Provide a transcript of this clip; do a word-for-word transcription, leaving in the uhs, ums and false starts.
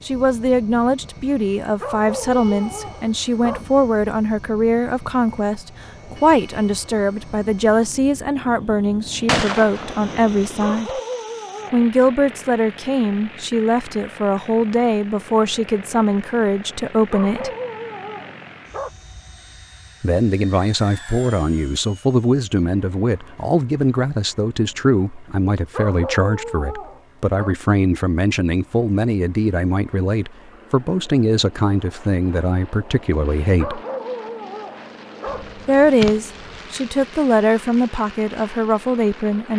She was the acknowledged beauty of five settlements, and she went forward on her career of conquest quite undisturbed by the jealousies and heartburnings she provoked on every side. When Gilbert's letter came, she left it for a whole day before she could summon courage to open it. Then the advice I've poured on you, so full of wisdom and of wit, all given gratis though 'tis true, I might have fairly charged for it. But I refrain from mentioning full many a deed I might relate, for boasting is a kind of thing that I particularly hate. There it is. She took the letter from the pocket of her ruffled apron and